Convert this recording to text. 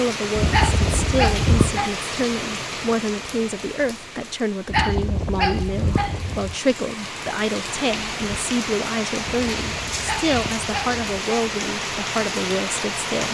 of the world stood still and instant its turning, more than the kings of the earth that turned with the turning of long mill, while trickled the idle tail and the sea-blue eyes were burning. Still as the heart of a whirlwind, the heart of the world stood still.